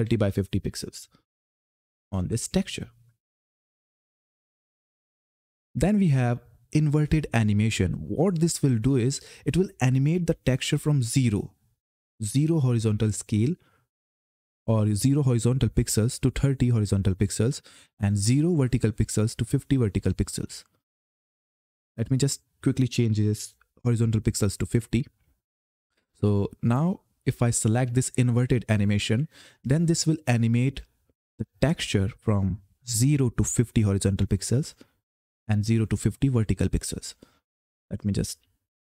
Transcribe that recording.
30 by 50 pixels on this texture. Then we have inverted animation. What this will do is it will animate the texture from zero horizontal scale or 0 horizontal pixels to 30 horizontal pixels and 0 vertical pixels to 50 vertical pixels. Let me just quickly change this horizontal pixels to 50. So now if I select this inverted animation, then this will animate the texture from 0 to 50 horizontal pixels and 0 to 50 vertical pixels. Let me just